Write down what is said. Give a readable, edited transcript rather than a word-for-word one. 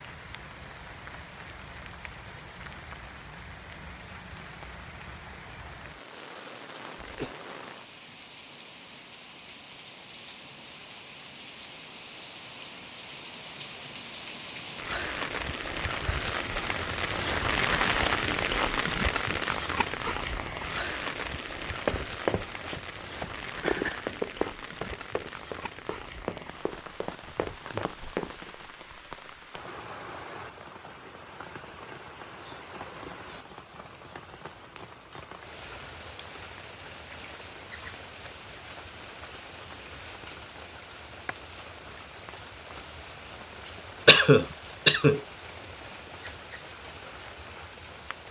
(no speech)